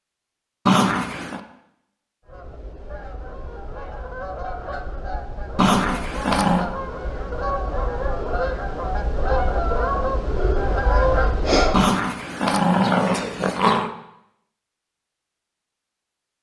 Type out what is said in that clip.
(no speech)